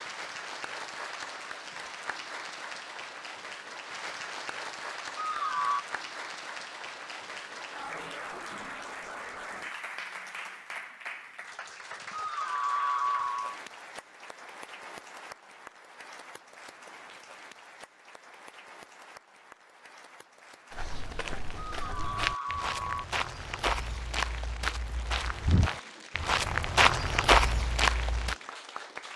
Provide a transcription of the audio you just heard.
(no speech)